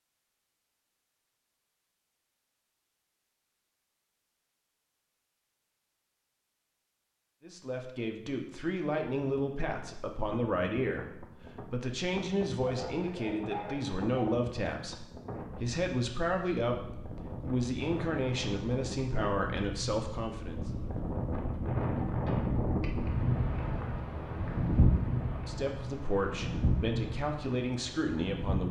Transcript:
This left gave Duke 3 lightning little pats upon the right ear, but the change in his voice indicated that these were no love taps. His head was proudly up. It was the incarnation of menacing power and of self-confidence. On the step of the porch bent a calculating scrutiny upon the